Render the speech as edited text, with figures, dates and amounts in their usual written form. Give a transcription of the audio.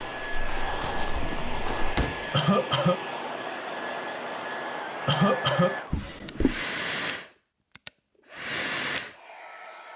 (no speech)